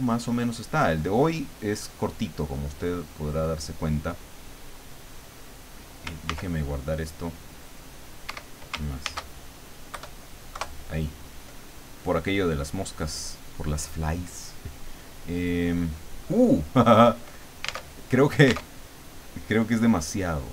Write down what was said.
más o menos está. El de hoy es cortito, como usted podrá darse cuenta. Déjeme guardar esto más. Ahí, por aquello de las moscas, por las flies. Creo que es demasiado.